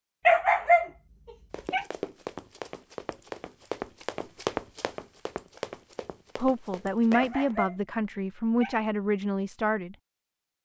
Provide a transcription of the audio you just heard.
hopeful that we might be above the country from which I had originally started.